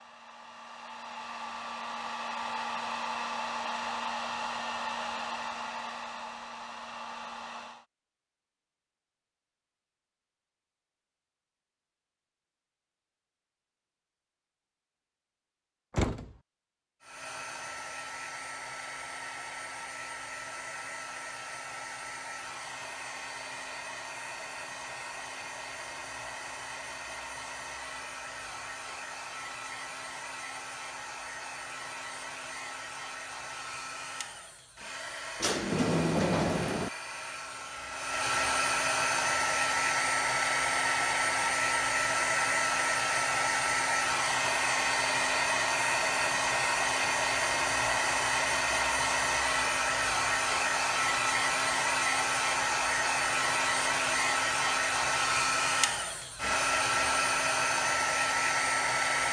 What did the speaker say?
(no speech)